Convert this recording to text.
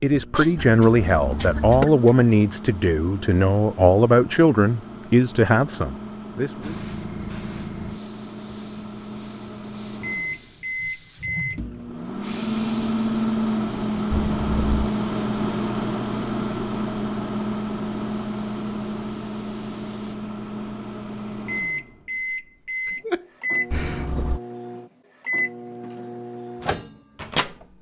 It is pretty generally held that all a woman needs to do to know all about children is to have some.